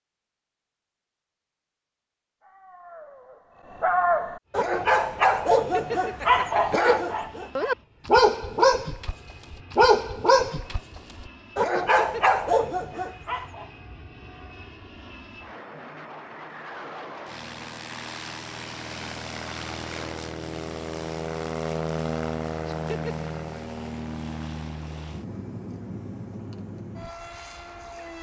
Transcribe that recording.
(no speech)